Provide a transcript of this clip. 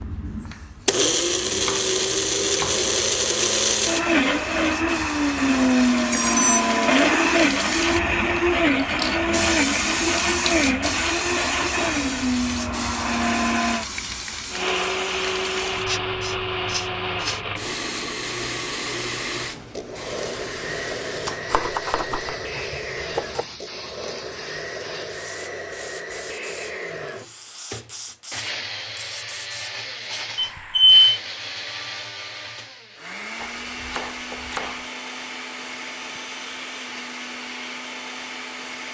(no speech)